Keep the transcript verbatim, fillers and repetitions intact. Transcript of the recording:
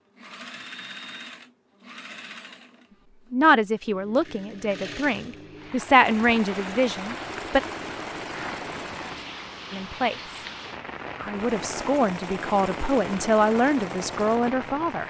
Not as if he were looking at David Thring, who sat in range of his vision, but in place. I would have scorned to be called a poet until I learned of this girl and her father.